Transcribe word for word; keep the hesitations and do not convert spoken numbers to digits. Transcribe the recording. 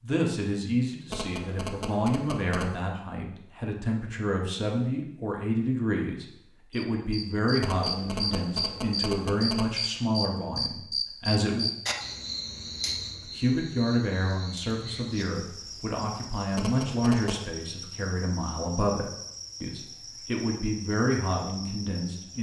This, it is easy to see that if the volume of air at that height had a temperature of seventy or eighty degrees, it would be very hot when condensed into a very much smaller volume, as it cubic yard of air on the surface of the Earth would occupy a much larger space if carried a mile above it. It would be very hot when condensed